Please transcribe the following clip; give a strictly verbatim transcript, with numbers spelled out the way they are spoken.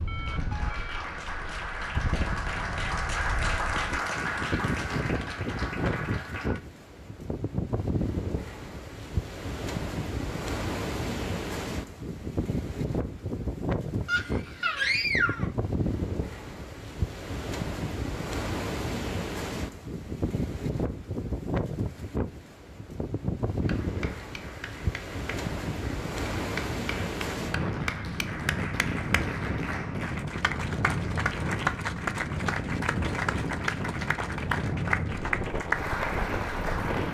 (no speech)